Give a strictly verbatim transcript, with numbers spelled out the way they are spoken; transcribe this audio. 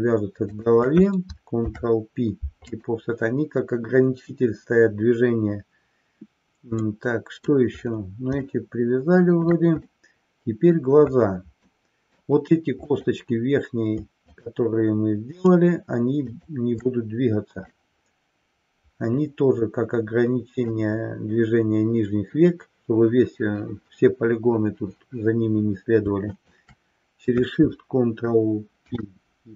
Ребята, тут в голове контрол-P. Типов сатани как ограничитель стоят движения. Так, что еще? Ну, эти привязали вроде. Теперь глаза. Вот эти косточки верхние, которые мы сделали, они не будут двигаться. Они тоже как ограничение движения нижних век, чтобы весь, все полигоны тут за ними не следовали. Через Shift контрол-P